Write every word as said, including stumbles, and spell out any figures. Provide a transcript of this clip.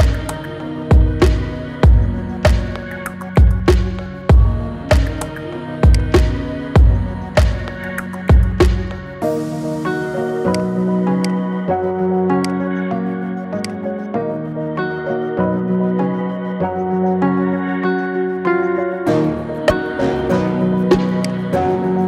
(no speech)